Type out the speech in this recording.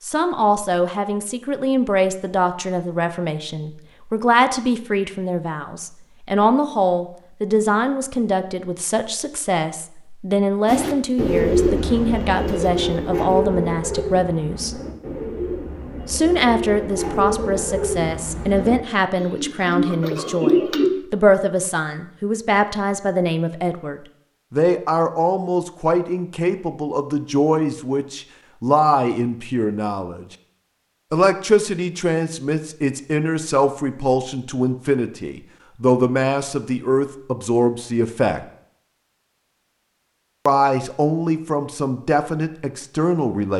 Some also, having secretly embraced the doctrine of the Reformation, were glad to be freed from their vows, and on the whole, the design was conducted with such success that in less than 2 years the king had got possession of all the monastic revenues. Soon after this prosperous success, an event happened which crowned Henry's joy, the birth of a son, who was baptized by the name of Edward. They are almost quite incapable of the joys which lie in pure knowledge. Electricity transmits its inner self-repulsion to infinity, though the mass of the earth absorbs the effect. Rise only from some definite external relation.